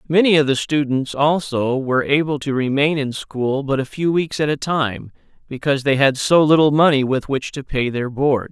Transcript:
Many of the students also were able to remain in school but a few weeks at a time because they had so little money with which to pay their board.